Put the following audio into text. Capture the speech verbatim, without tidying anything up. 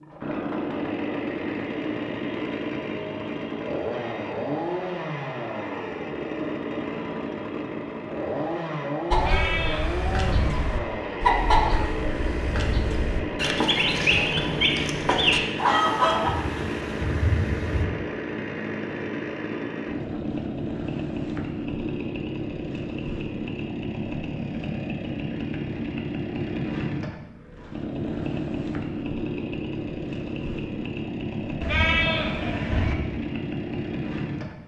(no speech)